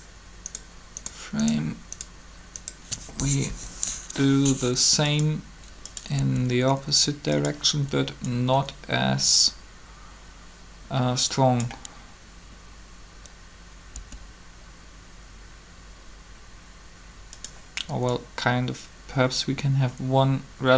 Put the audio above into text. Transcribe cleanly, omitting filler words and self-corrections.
frame. We do the same in the opposite direction, but not as strong. Or well, kind of. Perhaps we can have one